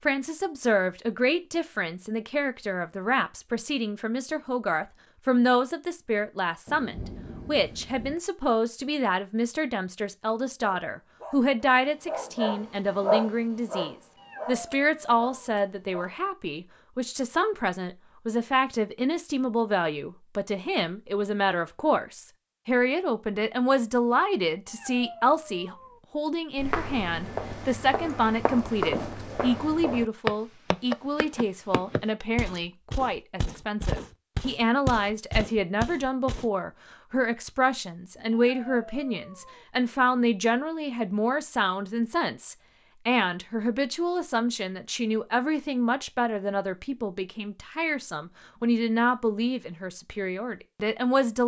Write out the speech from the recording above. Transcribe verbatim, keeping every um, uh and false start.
Frances observed a great difference in the character of the raps proceeding from Mister Hogarth from those of the spirit last summoned, which had been supposed to be that of Mister Dempster's eldest daughter, who had died at sixteen and of a lingering disease. The spirits all said that they were happy, which to some present was a fact of inestimable value, but to him it was a matter of course. Harriet opened it and was delighted to see Elsie holding in her hand the second bonnet completed, equally beautiful, equally tasteful, and apparently quite as expensive. He analyzed, as he had never done before, her expressions and weighed her opinions, and found they generally had more sound than sense, and her habitual assumption that she knew everything much better than other people became tiresome when he did not believe in her superiority, and was delighted